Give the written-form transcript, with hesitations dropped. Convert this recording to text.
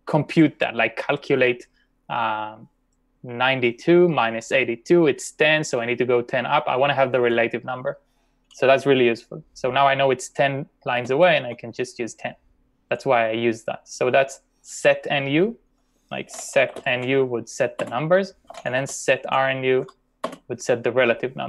compute that, like calculate 92 minus 82, it's 10, so I need to go 10 up. I want to have the relative number. So that's really useful. So now I know it's 10 lines away, and I can just use 10. That's why I use that. So that's set NU, like set NU would set the numbers, and then set RNU would set the relative number.